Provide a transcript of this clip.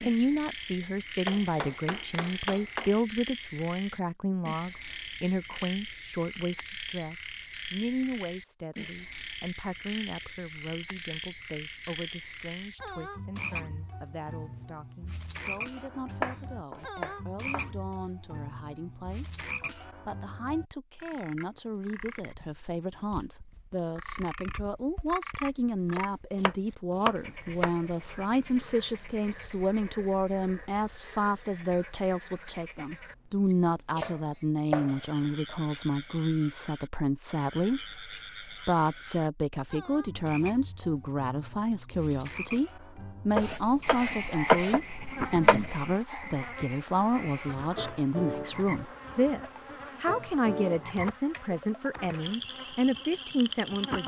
Can you not see her sitting by the great chimney place filled with its roaring, crackling logs, in her quaint, short-waisted dress, knitting away steadily and puckering up her rosy, dimpled face over the strange twists and turns of that old stocking? So you did not fail to go at earliest dawn to her hiding place, but the hind took care not to revisit her favorite haunt. The snapping turtle was taking a nap in deep water when the frightened fishes came swimming toward him as fast as their tails would take them. "Do not utter that name, which only recalls my grief," said the prince sadly. But Becafico, determined to gratify his curiosity, made all sorts of inquiries and discovered that Gilliflower was lodged in the next room. "How can I get a 10-cent present for Emmy and a 15-cent one for